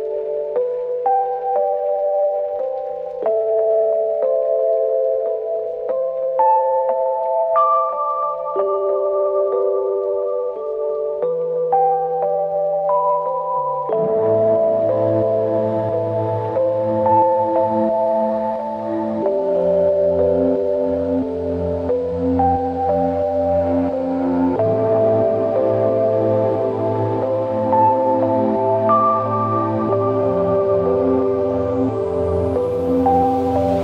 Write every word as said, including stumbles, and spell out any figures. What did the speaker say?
(no speech)